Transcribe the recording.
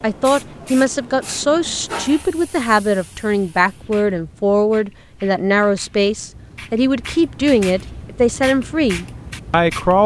I thought he must have got so stupid with the habit of turning backward and forward in that narrow space that he would keep doing it if they set him free. I crawled